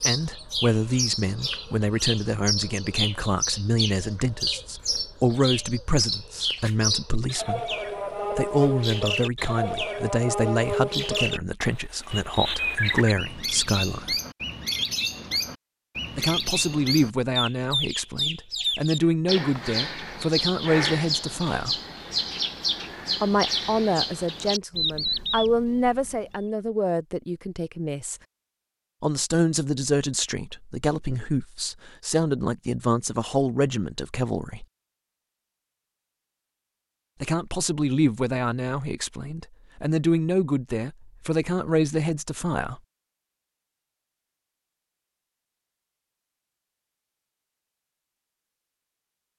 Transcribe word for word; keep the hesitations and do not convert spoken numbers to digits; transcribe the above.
and whether these men, when they returned to their homes again, became clerks and millionaires and dentists, or rose to be presidents and mounted policemen. They all remember very kindly the days they lay huddled together in the trenches on that hot and glaring skyline. They can't possibly live where they are now, he explained, and they're doing no good there, for they can't raise their heads to fire. On my honour as a gentleman, I will never say another word that you can take amiss. On the stones of the deserted street, the galloping hoofs sounded like the advance of a whole regiment of cavalry. They can't possibly live where they are now, he explained, and they're doing no good there, for they can't raise their heads to fire.